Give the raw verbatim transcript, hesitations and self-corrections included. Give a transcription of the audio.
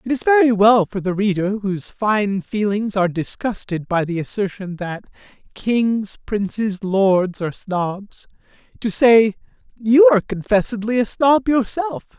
It is very well for the reader whose fine feelings are disgusted by the assertion that kings, princes, lords are snobs, to say, "You are confessedly a snob yourself."